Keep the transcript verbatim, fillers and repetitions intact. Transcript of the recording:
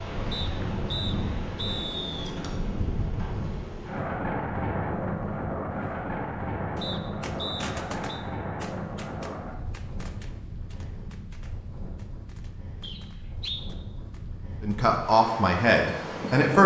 And cut off my head. And at first